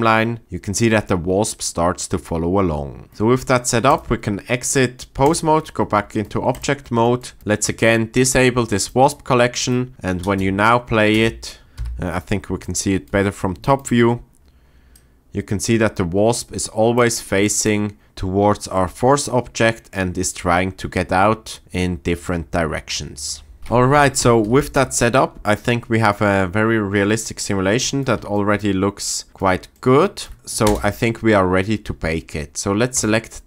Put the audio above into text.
timeline, you can see that the wasp starts to follow along. So with that set up, we can exit pose mode, go back into object mode. Let's again disable this wasp collection. And when you now play it, I think we can see it better from top view. You can see that the wasp is always facing towards our force object and is trying to get out in different directions. Alright, so with that setup, I think we have a very realistic simulation that already looks quite good. So I think we are ready to bake it. So let's select